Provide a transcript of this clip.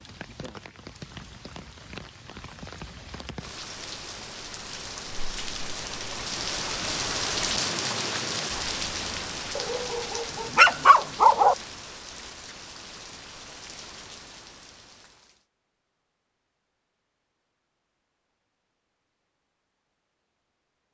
(no speech)